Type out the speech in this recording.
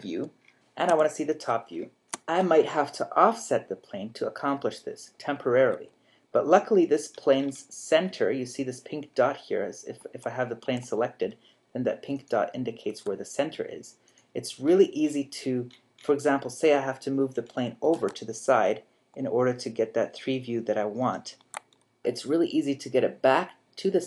view, and I want to see the top view. I might have to offset the plane to accomplish this temporarily. But luckily this plane's center, you see this pink dot here, as if I have the plane selected, then that pink dot indicates where the center is. It's really easy to, for example, say I have to move the plane over to the side in order to get that 3 view that I want. It's really easy to get it back to the